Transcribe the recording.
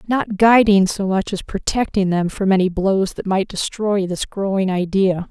not guiding so much as protecting them from any blows that might destroy this growing idea.